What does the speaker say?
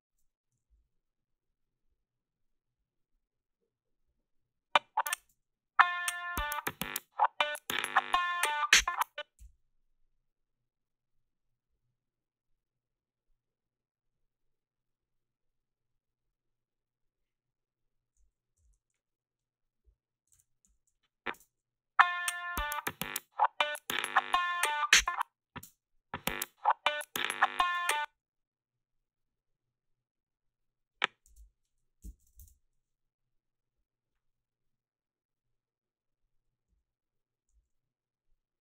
(no speech)